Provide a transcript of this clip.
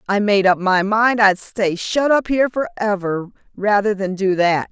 I made up my mind I'd stay shut up here forever rather than do that.